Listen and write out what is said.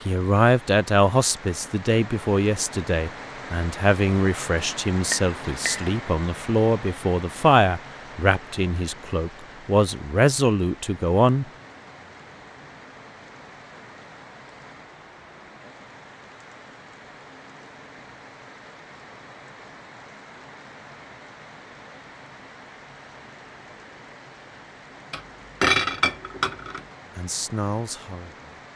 He arrived at our hospice the day before yesterday, and having refreshed himself with sleep on the floor before the fire, wrapped in his cloak, was resolute to go on. And snarls horribly.